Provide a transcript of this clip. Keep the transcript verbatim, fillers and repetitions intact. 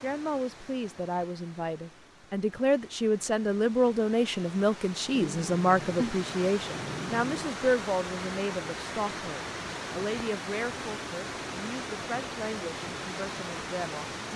Grandma was pleased that I was invited, and declared that she would send a liberal donation of milk and cheese as a mark of appreciation. Now Missus Bergwald was a native of Stockholm, a lady of rare culture, and used the French language in conversing with Grandma.